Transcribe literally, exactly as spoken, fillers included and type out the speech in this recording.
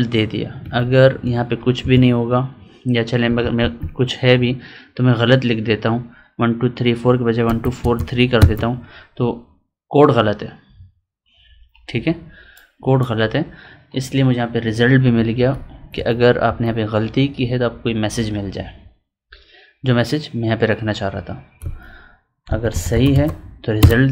दे दिया। अगर यहाँ पे कुछ भी नहीं होगा या चले अगर मैं कुछ है भी तो मैं गलत लिख देता हूँ, वन टू थ्री फोर के बजाय वन टू फोर थ्री कर देता हूँ, तो कोड गलत है। ठीक है, कोड गलत है, इसलिए मुझे यहाँ पे रिज़ल्ट भी मिल गया कि अगर आपने यहाँ पे गलती की है तो आपको कोई मैसेज मिल जाए, जो मैसेज मैं यहाँ पे रखना चाह रहा था। अगर सही है तो रिज़ल्ट